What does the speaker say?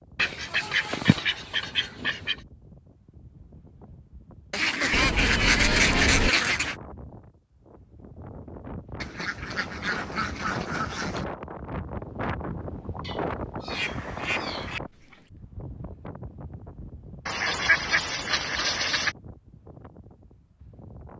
(no speech)